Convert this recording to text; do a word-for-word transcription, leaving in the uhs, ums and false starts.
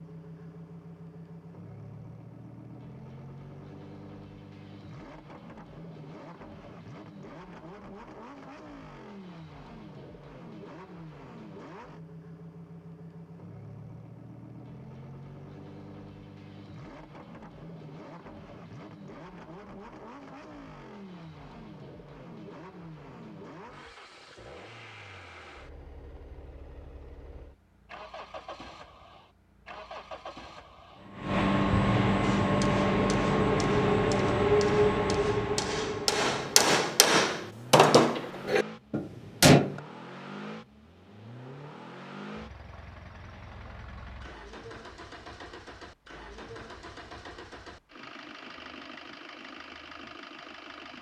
(no speech)